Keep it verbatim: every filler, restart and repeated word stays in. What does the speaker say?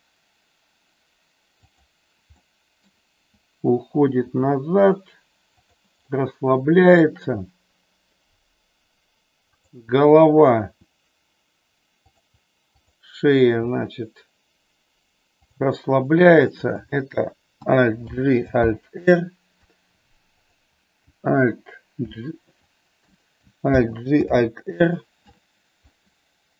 Уходит назад, расслабляется. Голова, шея, значит, расслабляется. Это Alt-G, Alt-R. Alt-G, Alt-G, Alt-R.